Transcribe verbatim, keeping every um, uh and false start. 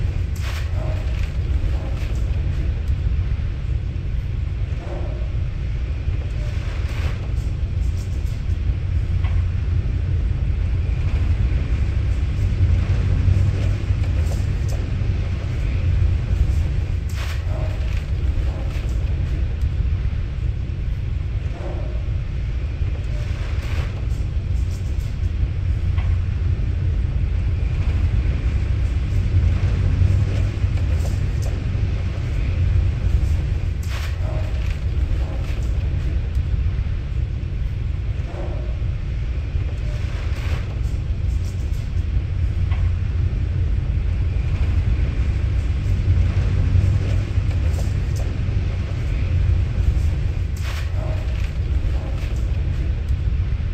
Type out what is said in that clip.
(no speech)